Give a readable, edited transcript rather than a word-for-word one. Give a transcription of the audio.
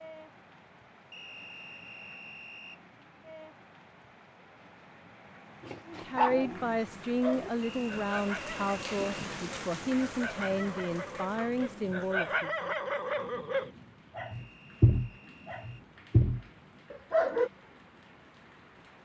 Carried by a string a little round castle, which for him contained the inspiring symbol of his